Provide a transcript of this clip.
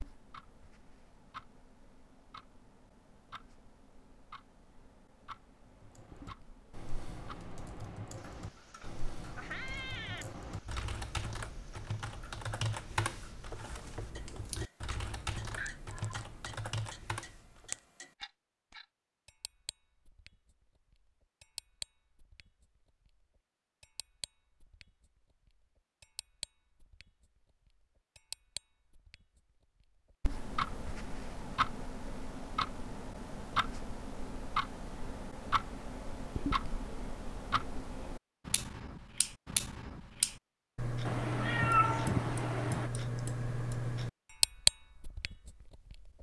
(no speech)